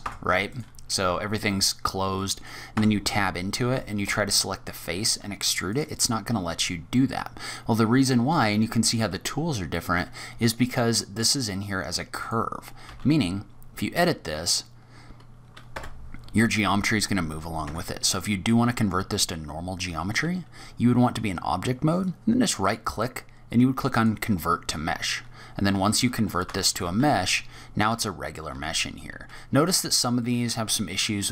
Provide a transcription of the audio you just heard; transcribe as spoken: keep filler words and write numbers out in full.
right? So everything's closed, and then you tab into it and you try to select the face and extrude it, it's not going to let you do that. Well, the reason why, and you can see how the tools are different, is because this is in here as a curve. Meaning, if you edit this, your geometry is going to move along with it. So if you do want to convert this to normal geometry, you would want to be in object mode, and then just right click, and you would click on convert to mesh. And then once you convert this to a mesh, now it's a regular mesh in here. Notice that some of these have some issues